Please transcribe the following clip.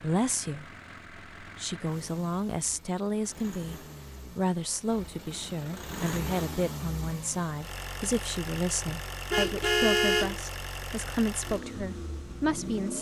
Bless you. She goes along as steadily as can be, rather slow to be sure, and her head a bit on one side, as if she were listening. At which filled her breast, as Clement spoke to her. Must be inside.